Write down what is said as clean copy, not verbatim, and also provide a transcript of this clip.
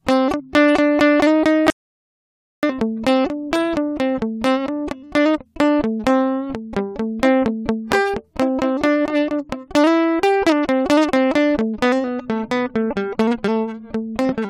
(no speech)